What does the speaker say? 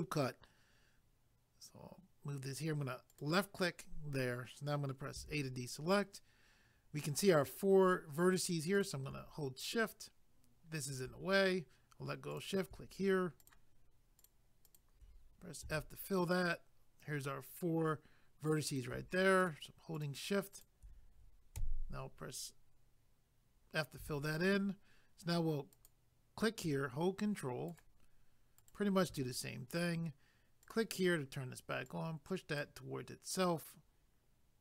cut. So I'll move this here. I'm going to left click there. So now I'm going to press A to deselect. We can see our 4 vertices here. So I'm going to hold shift. This is in the way. I'll let go of shift, click here. Press F to fill that. Here's our 4 vertices right there. So I'm holding shift. Now press F to fill that in. So now we'll click here, hold control, pretty much do the same thing. Click here to turn this back on, push that towards itself.